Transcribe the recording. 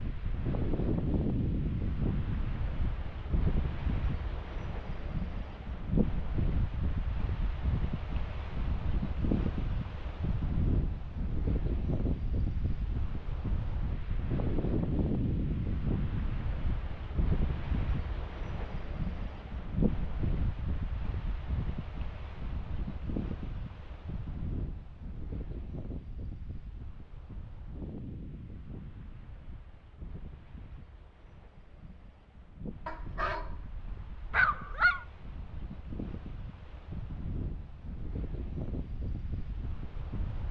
(no speech)